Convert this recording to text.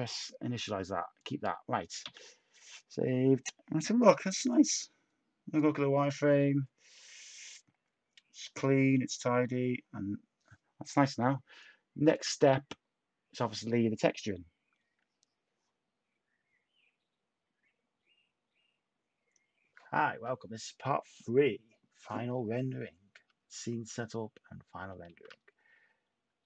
Press initialize that. Keep that. Right. Saved. Let's have a look. That's nice. Look at the wireframe. It's clean. It's tidy, and that's nice now. Next step is obviously the texturing. Hi, welcome. This is part 3. Final rendering. Scene setup and final rendering.